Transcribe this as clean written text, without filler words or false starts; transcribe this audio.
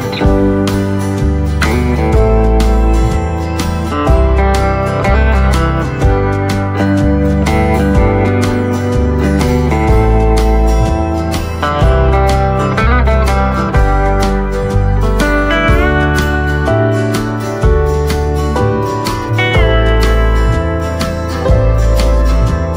(no speech)